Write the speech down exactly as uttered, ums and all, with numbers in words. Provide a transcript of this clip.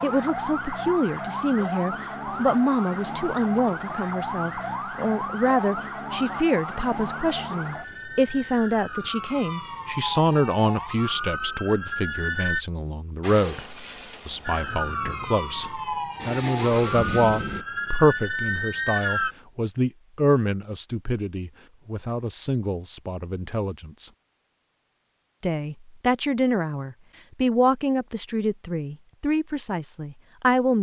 It would look so peculiar to see me here, but Mama was too unwell to come herself, or rather, she feared Papa's questioning if he found out that she came. She sauntered on a few steps toward the figure advancing along the road. The spy followed her close. Mademoiselle Vaudois, perfect in her style, was the ermine of stupidity, without a single spot of intelligence. Day. That's your dinner hour. Be walking up the street at three. Three precisely. I will